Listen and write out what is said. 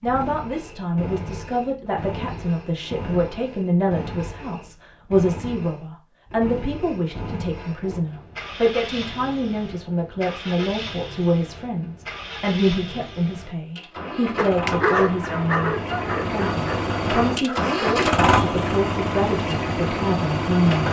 Now about this time it was discovered that the captain of the ship who had taken Nennella to his house was a sea robber, and the people wished to take him prisoner. But getting timely notice from the clerks in the law courts who were his friends, and whom he kept in his pay, he fled with all his family, crying, promising to pay all the debts of the court with gratitude at the tavern of Rimini.